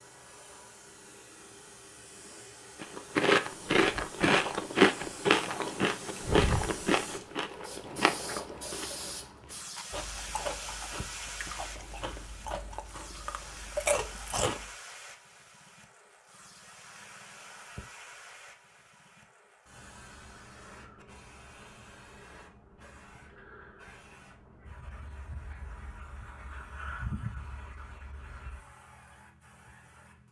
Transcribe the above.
(no speech)